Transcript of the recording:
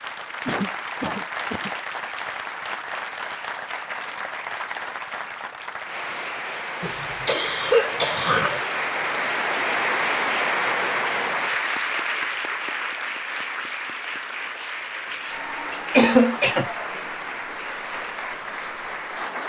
(no speech)